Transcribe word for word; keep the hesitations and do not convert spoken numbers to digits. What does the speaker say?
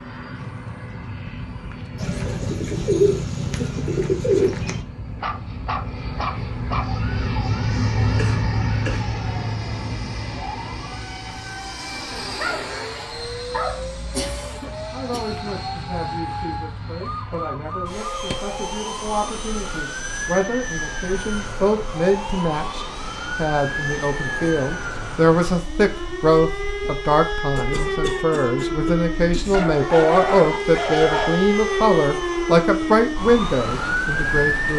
I've always wished to have you see this place, but I never looked for such a beautiful opportunity. Weather and location both made to match had in the open field. There was a thick growth of dark pines and firs with an occasional maple or oak that gave a gleam of color like a bright window in the great blue.